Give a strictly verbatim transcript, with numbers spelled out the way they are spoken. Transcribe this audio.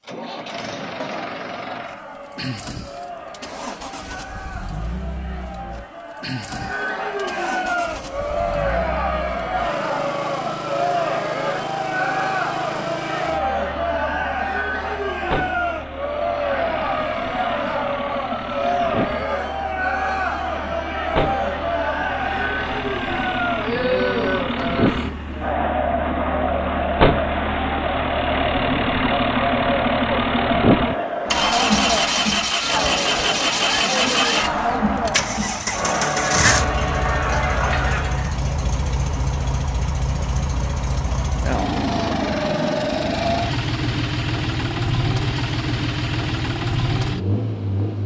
(no speech)